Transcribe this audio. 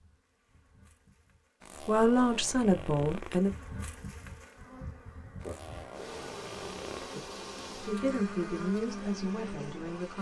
while a large salad bowl and a... The hidden figure used as a weapon during the